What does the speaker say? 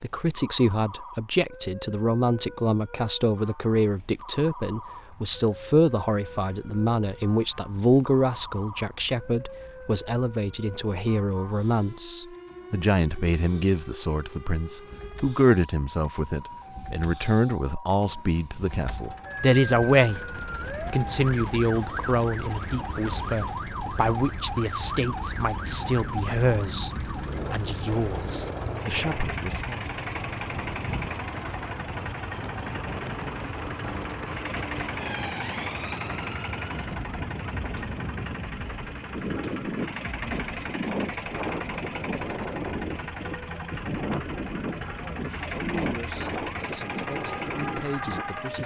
The critics who had objected to the romantic glamour cast over the career of Dick Turpin were still further horrified at the manner in which that vulgar rascal, Jack Sheppard, was elevated into a hero of romance. The giant bade him give the sword to the prince, who girded himself with it, and returned with all speed to the castle. "There is a way," continued the old crone in a deep whisper, "by which the estates might still be hers, and yours." The shepherd was fallen.